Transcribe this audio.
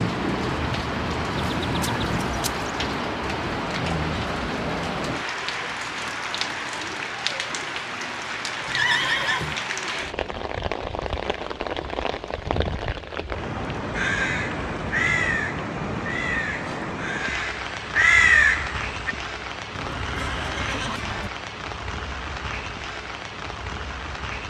(no speech)